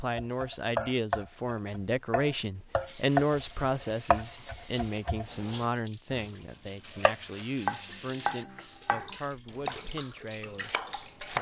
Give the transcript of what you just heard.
apply Norse ideas of form and decoration, and Norse processes in making some modern thing that they can actually use. For instance, a carved wood pin tray or